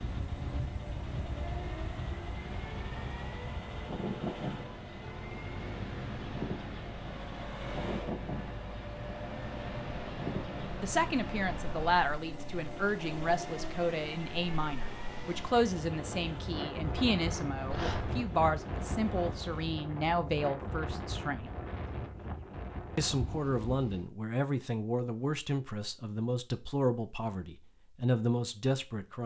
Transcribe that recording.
The second appearance of the latter leads to an urging restless coda in A minor, which closes in the same key and pianissimo with a few bars of the simple, serene, now veiled first strain. Some quarter of London, where everything wore the worst impress of the most deplorable poverty and of the most desperate crime.